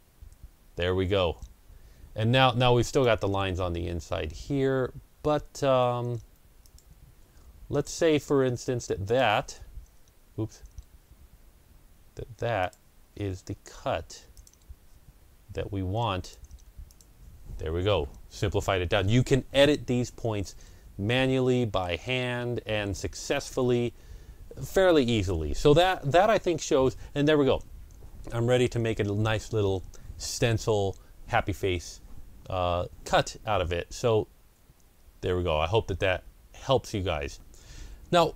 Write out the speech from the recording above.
There we go. And now we've still got the lines on the inside here, but let's say, for instance, that is the cut that we want. There we go. Simplified it down. You can edit these points manually by hand and successfully, fairly easily. So that I think shows, and there we go. I'm ready to make a nice little stencil happy face cut out of it. So there we go. I hope that helps you guys. Now,